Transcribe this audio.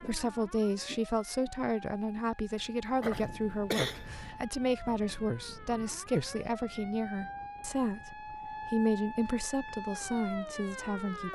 For several days, she felt so tired and unhappy that she could hardly get through her work, and to make matters worse, Dennis scarcely ever came near her. Sad. He made an imperceptible sign to the tavern keeper.